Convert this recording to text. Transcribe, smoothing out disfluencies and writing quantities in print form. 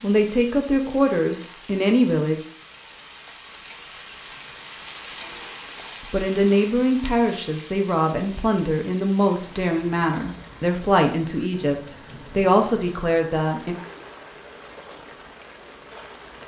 when they take up their quarters in any village, but in the neighboring parishes they rob and plunder in the most daring manner. Their flight into Egypt. They also declared that